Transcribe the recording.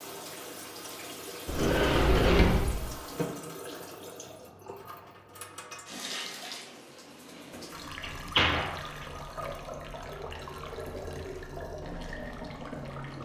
(no speech)